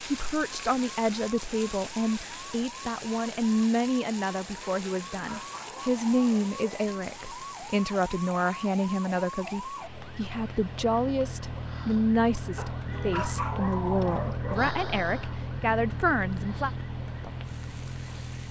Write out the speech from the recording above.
He perched on the edge of the table and ate that one and many another before he was done. "His name is Eric," interrupted Nora, handing him another cookie. "He had the jolliest, the nicest face in the world." Rat and Eric gathered ferns and flowers.